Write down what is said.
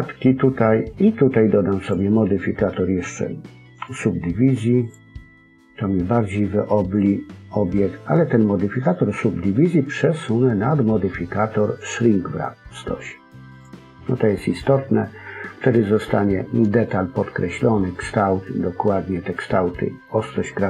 I tutaj dodam sobie modyfikator jeszcze subdywizji. To mi bardziej wyobli obiekt, ale ten modyfikator subdywizji przesunę nad modyfikator shrink wrap w stosie. No to jest istotne. Wtedy zostanie detal podkreślony, kształt, dokładnie te kształty, ostrość